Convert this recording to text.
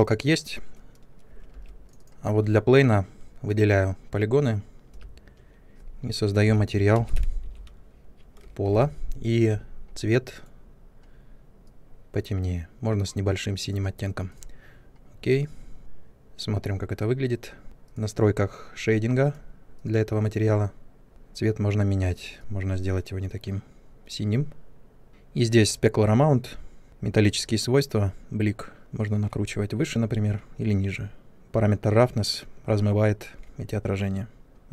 как есть. А вот для плейна выделяю полигоны и создаю материал пола и цвет потемнее. Можно с небольшим синим оттенком. Окей. Смотрим, как это выглядит. В настройках шейдинга для этого материала цвет можно менять. Можно сделать его не таким синим. И здесь Specular Amount. Металлические свойства. Блик можно накручивать выше, например, или ниже. Параметр Roughness размывает эти отражения.